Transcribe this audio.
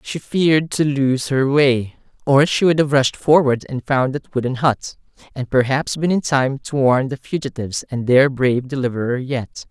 She feared to lose her way, or she would have rushed forward and found that wooden hut, and perhaps been in time to warn the fugitives and their brave deliverer yet.